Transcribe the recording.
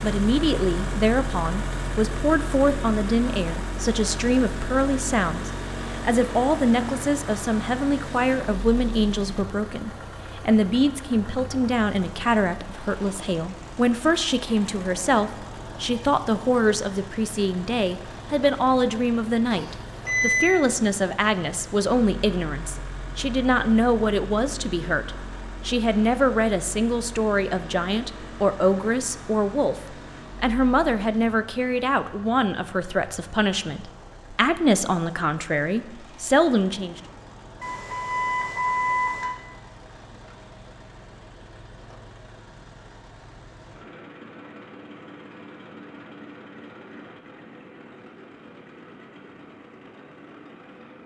But immediately thereupon was poured forth on the dim air such a stream of pearly sounds, as if all the necklaces of some heavenly choir of women angels were broken, and the beads came pelting down in a cataract of hurtless hail. When first she came to herself, she thought the horrors of the preceding day had been all a dream of the night. The fearlessness of Agnes was only ignorance. She did not know what it was to be hurt. She had never read a single story of giant, or ogress, or wolf, and her mother had never carried out one of her threats of punishment. Agnes, on the contrary, seldom changed.